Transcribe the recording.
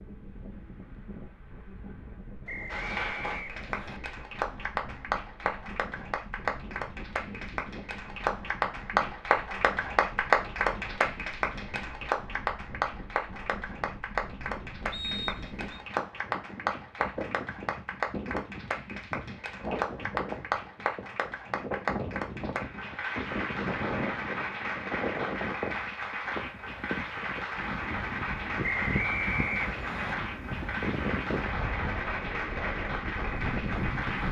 (no speech)